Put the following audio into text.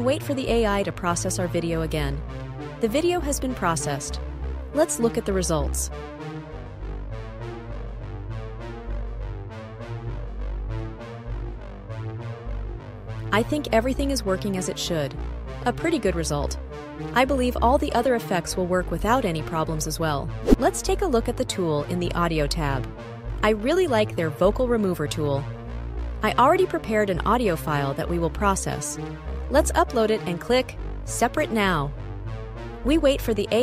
Wait for the AI to process our video again. The video has been processed. Let's look at the results. I think everything is working as it should. A pretty good result. I believe all the other effects will work without any problems as well. Let's take a look at the tool in the Audio tab. I really like their Vocal Remover tool. I already prepared an audio file that we will process. Let's upload it and click Separate Now. We wait for the